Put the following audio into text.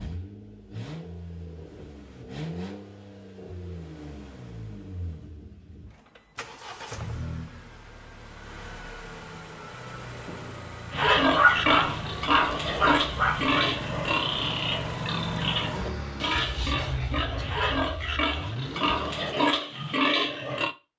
(no speech)